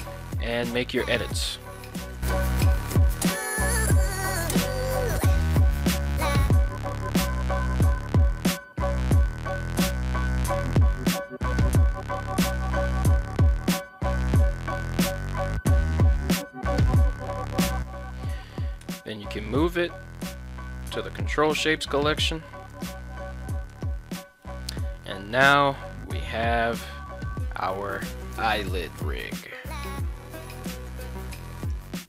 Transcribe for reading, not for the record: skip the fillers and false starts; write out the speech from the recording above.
and make your edits. Then you can move it to the control shapes collection. And now we have our eyelid rig.